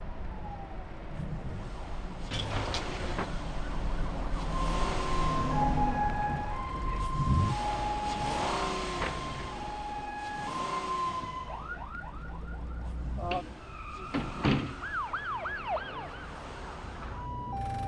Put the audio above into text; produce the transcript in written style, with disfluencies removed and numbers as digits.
(no speech)